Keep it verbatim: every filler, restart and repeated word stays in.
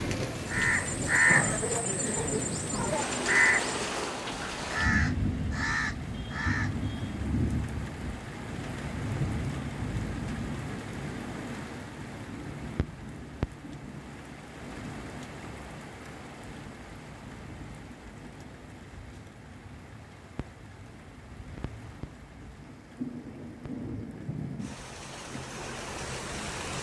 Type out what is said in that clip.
(no speech)